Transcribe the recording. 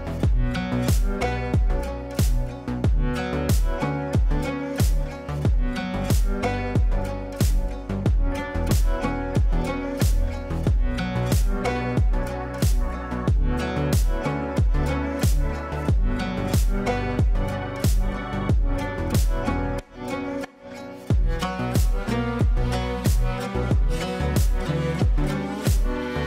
(no speech)